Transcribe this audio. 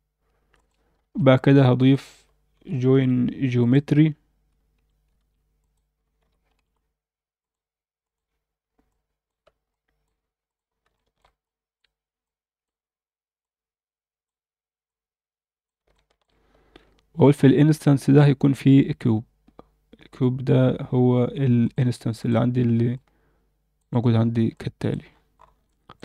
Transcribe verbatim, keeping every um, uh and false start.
بعد كده هضيف join geometry واقول في الانستنس ده هيكون فيه كيوب. الكيوب ده هو الانستنس اللي عندي اللي موجود عندي كالتالي.